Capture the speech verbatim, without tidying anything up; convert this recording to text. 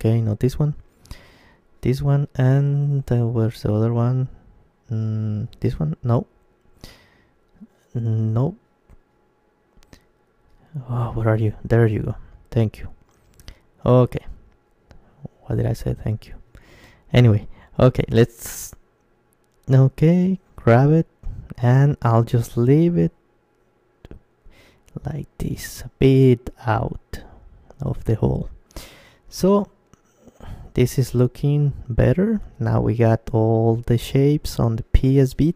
Okay, not this one. This one, and uh, where's the other one? Mm, this one? No. No. Oh, where are you? There you go. Thank you. Okay. What did I say? Thank you. Anyway, okay, let's... Okay, grab it, and I'll just leave it like this, a bit out of the hole. So this is looking better. Now we got all the shapes on the P S B